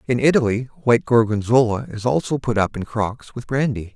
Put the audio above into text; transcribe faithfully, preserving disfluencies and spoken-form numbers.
In Italy, white gorgonzola is also put up in crocks with brandy.